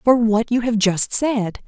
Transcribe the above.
for what you have just said.